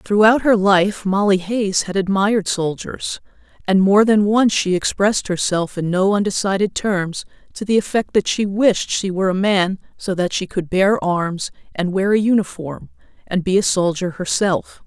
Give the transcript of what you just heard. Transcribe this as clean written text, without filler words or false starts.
Throughout her life, Molly Hayes had admired soldiers, and more than once she expressed herself in no undecided terms to the effect that she wished she were a man so that she could bear arms and wear a uniform and be a soldier herself.